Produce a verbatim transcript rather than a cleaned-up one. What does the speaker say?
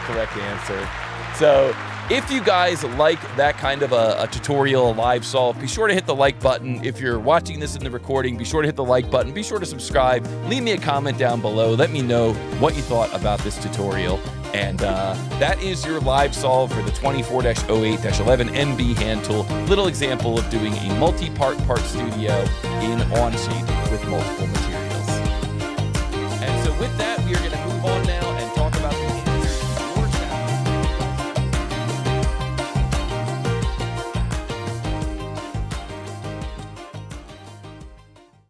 correct answer. So if you guys like that kind of a, a tutorial, a live solve, be sure to hit the like button. If you're watching this in the recording, be sure to hit the like button. Be sure to subscribe. Leave me a comment down below. Let me know what you thought about this tutorial. And uh, that is your live solve for the twenty-four dash oh eight dash eleven M B hand tool. Little example of doing a multi-part part studio in Onshape with multiple materials. And so with that, we are going to move on now and talk about the answers to your challenge.